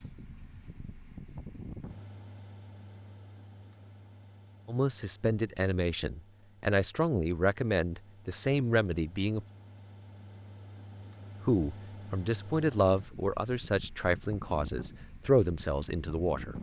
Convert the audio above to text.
Almost suspended animation, and I strongly recommend the same remedy being who, from disappointed love or other such trifling causes, throw themselves into the water.